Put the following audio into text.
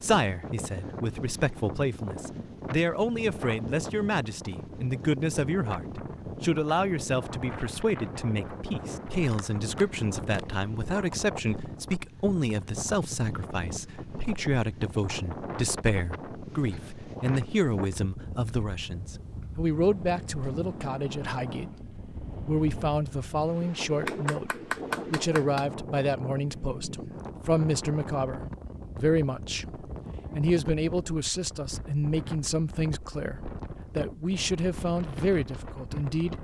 "Sire," he said, with respectful playfulness, "they are only afraid lest your majesty, in the goodness of your heart, should allow yourself to be persuaded to make peace." Tales and descriptions of that time, without exception, speak only of the self-sacrifice, patriotic devotion, despair, grief, and the heroism of the Russians. We rode back to her little cottage at Highgate, where we found the following short note, which had arrived by that morning's post. From Mr. Micawber, very much. And he has been able to assist us in making some things clear that we should have found very difficult indeed